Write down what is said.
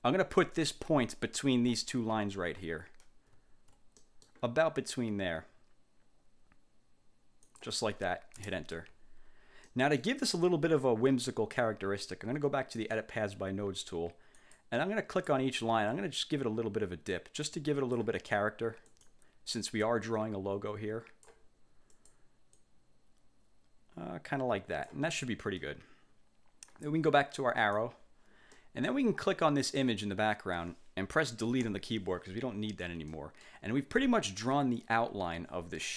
I'm going to put this point between these two lines right here. About between there. Just like that. Hit enter. Now to give this a little bit of a whimsical characteristic, I'm going to go back to the Edit Paths by Nodes tool. And I'm going to click on each line. I'm going to just give it a little bit of a dip, just to give it a little bit of character, since we are drawing a logo here. Kind of like that. And that should be pretty good. Then we can go back to our arrow. And then we can click on this image in the background and press delete on the keyboard because we don't need that anymore. And we've pretty much drawn the outline of this